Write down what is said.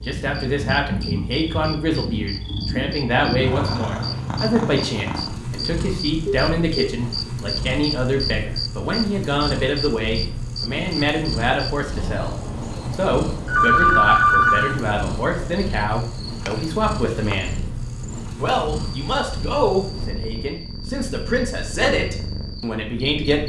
Just after this happened came Hakon Grizzlebeard, tramping that way once more, as if by chance, and took his seat down in the kitchen like any other beggar. But when he had gone a bit of the way, a man met him who had a horse to sell. So, Gudrid thought it was better to have a horse than a cow, so he swapped with the man. "Well, you must go," said Hakon, "since the prince has said it." When it began to get